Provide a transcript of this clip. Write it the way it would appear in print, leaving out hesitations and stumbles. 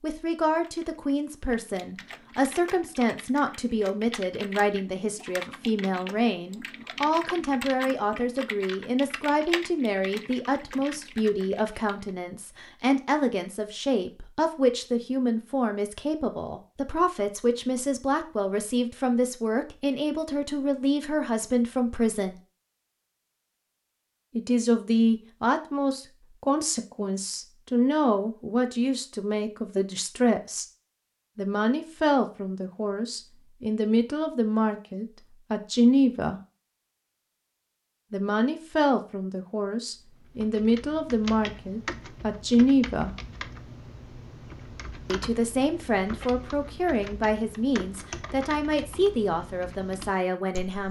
With regard to the Queen's person, a circumstance not to be omitted in writing the history of a female reign, all contemporary authors agree in ascribing to Mary the utmost beauty of countenance and elegance of shape of which the human form is capable. The profits which Mrs. Blackwell received from this work enabled her to relieve her husband from prison. It is of the utmost consequence to know what use to make of the distress. The money fell from the horse in the middle of the market at Geneva. The money fell from the horse in the middle of the market at Geneva. To the same friend for procuring by his means that I might see the author of the Messiah when in Hamburg.